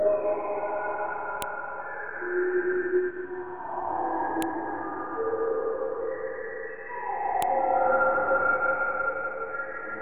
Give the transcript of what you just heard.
(no speech)